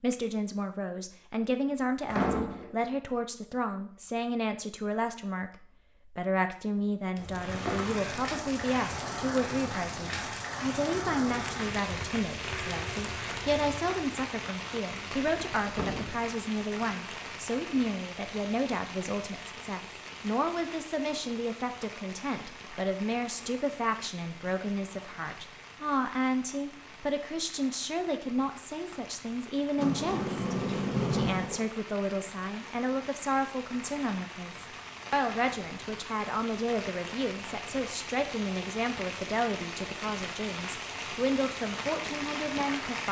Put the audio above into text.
Mr. Dinsmore rose, and giving his arm to Elsie, led her towards the throng, saying in answer to her last remark, "Better act through me then, daughter, for you will probably be asked 2 or 3 prizes." "I believe I am naturally rather timid," said Elsie, "yet I seldom suffer from fear." He wrote to Arthur that the prize was nearly won, so nearly that he had no doubt of his ultimate success. Nor was this submission the effect of content, but of mere stupefaction and brokenness of heart. "Ah, auntie, but a Christian surely could not say such things even in jest," she answered with a little sigh, and a look of sorrowful concern on her face. The royal regiment, which had on the day of the review set so striking an example of fidelity to the cause of James, dwindled from 1,400 men to